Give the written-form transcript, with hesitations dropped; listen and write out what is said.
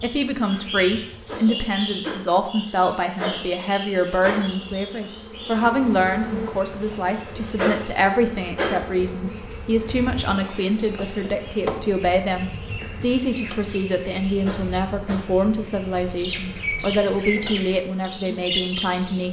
If he becomes free, independence is often felt by him to be a heavier burden than slavery, for having learned in the course of his life to submit to everything except reason, he is too much unacquainted with her dictates to obey them. It's easy to foresee that the Indians will never conform to civilization, or that it will be too late whenever they may be inclined to make